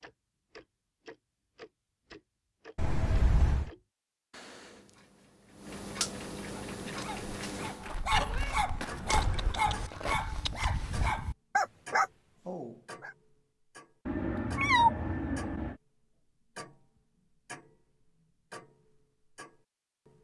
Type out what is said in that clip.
Oh.